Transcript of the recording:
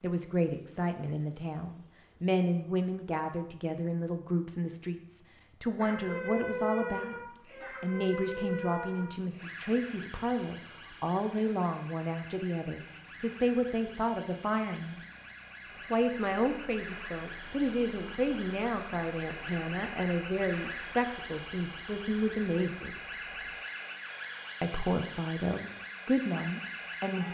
There was great excitement in the town. Men and women gathered together in little groups in the streets to wonder what it was all about, and neighbors came dropping into Mrs. Tracy's parlor all day long, one after the other, to say what they thought of the firing. "Why, it's my own crazy quilt, but it isn't crazy now," cried Aunt Hannah, and her very spectacles seemed to glisten with amazement. "My poor Fido, good night," and Miss